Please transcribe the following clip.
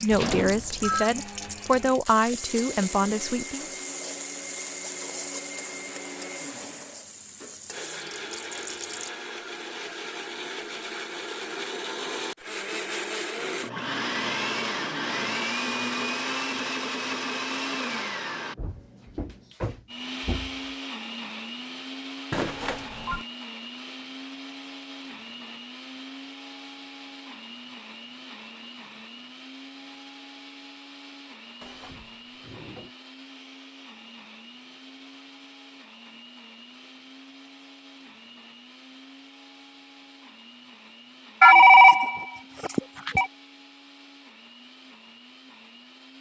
"No, dearest," he said, "for though I, too, am fond of sweet things,